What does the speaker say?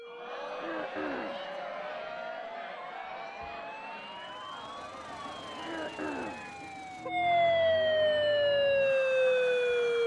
(no speech)